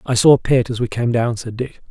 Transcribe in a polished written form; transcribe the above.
"I saw Pitt as we came down," said Dick.